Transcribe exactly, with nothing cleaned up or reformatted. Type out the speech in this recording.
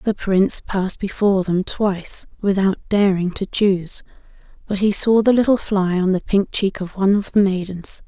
The prince passed before them twice without daring to choose, but he saw the little fly on the pink cheek of one of the maidens.